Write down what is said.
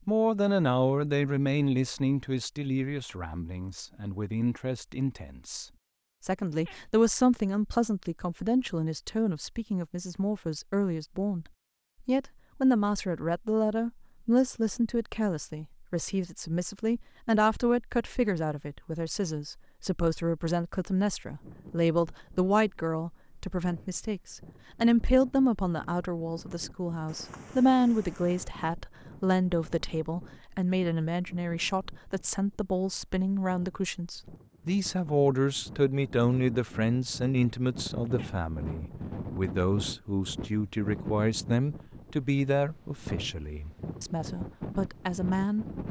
More than an hour they remain listening to his delirious ramblings, and with interest intense. Secondly, there was something unpleasantly confidential in his tone of speaking of Mrs. Morpher's earliest born. Yet, when the master had read the letter, Mliss listened to it carelessly, received it submissively, and afterward cut figures out of it with her scissors, supposed to represent Clytemnestra, labelled the White Girl to prevent mistakes, and impaled them upon the outer walls of the schoolhouse. The man with the glazed hat leaned over the table and made an imaginary shot that sent the ball spinning round the cushions. These have orders to admit only the friends and intimates of the family, with those whose duty requires them to be there officially. But as a man,